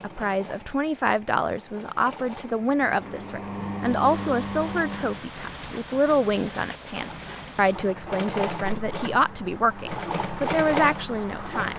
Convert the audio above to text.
A prize of $25 was offered to the winner of this race, and also a silver trophy cup with little wings on its handle. He tried to explain to his friend that he ought to be working, but there was actually no time.